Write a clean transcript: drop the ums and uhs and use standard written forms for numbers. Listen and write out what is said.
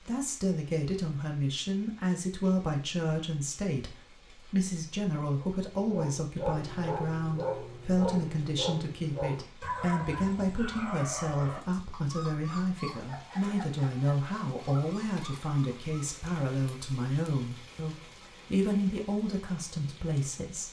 Thus delegated on her mission, as it were by church and state, Mrs. General, who had always occupied high ground, felt in a condition to keep it, and began by putting herself up at a very high figure. Neither do I know how or where to find a case parallel to my own, even in the old accustomed places.